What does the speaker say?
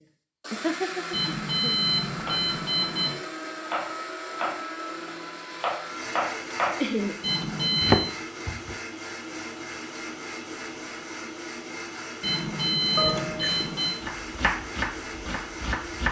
(no speech)